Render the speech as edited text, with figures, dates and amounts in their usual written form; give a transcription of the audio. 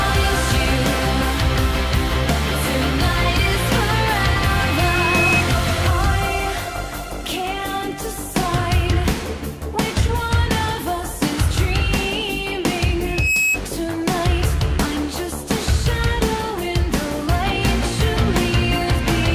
(no speech)